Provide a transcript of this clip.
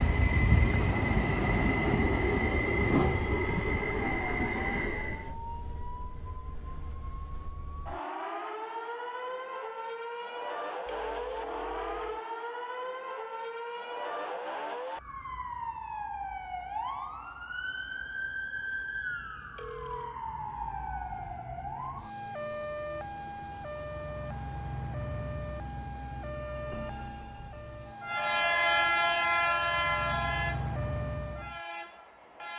(no speech)